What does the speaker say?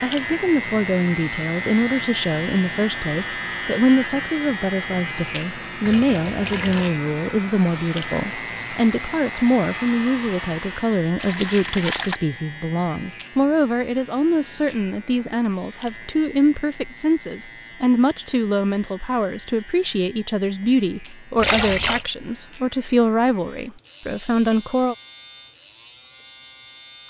I have given the foregoing details in order to show, in the first place, that when the sexes of butterflies differ, the male, as a general rule, is the more beautiful, and departs more from the usual type of colouring of the group to which the species belongs. Moreover, it is almost certain that these animals have too imperfect senses, and much too low mental powers to appreciate each other's beauty or other attractions, or to feel rivalry. Found on coral